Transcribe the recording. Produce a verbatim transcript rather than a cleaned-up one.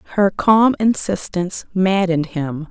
Her calm insistence maddened him.